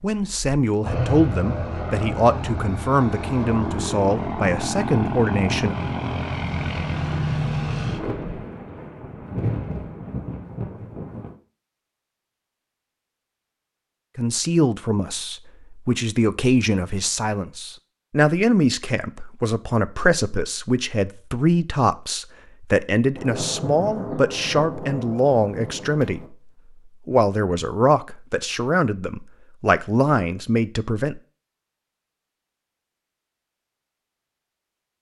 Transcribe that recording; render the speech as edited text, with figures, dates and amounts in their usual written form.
When Samuel had told them that he ought to confirm the kingdom to Saul by a second ordination, concealed from us, which is the occasion of his silence. Now the enemy's camp was upon a precipice which had 3 tops that ended in a small but sharp and long extremity, while there was a rock that surrounded them, like lines made to prevent